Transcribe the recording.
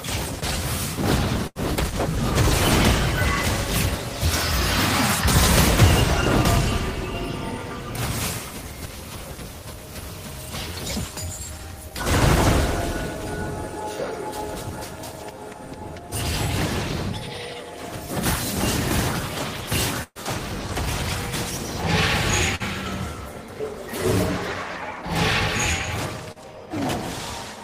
(no speech)